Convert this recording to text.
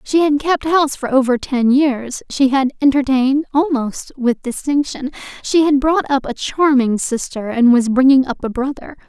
She had kept house for over 10 years. She had entertained almost with distinction. She had brought up a charming sister and was bringing up a brother.